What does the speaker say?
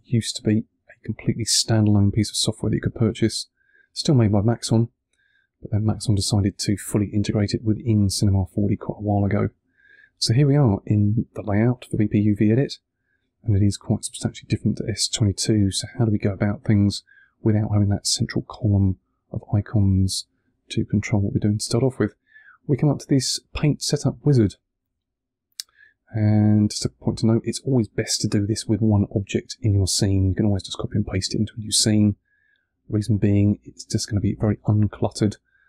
used to be a completely standalone piece of software that you could purchase, still made by Maxon, but then Maxon decided to fully integrate it within Cinema 4D quite a while ago. So here we are in the layout for BPUV Edit, and it is quite substantially different to S22, so how do we go about things without having that central column of icons to control what we're doing to start off with? We come up to this Paint Setup Wizard, and just a point to note, it's always best to do this with one object in your scene. You can always just copy and paste it into a new scene. Reason being, it's just going to be very uncluttered,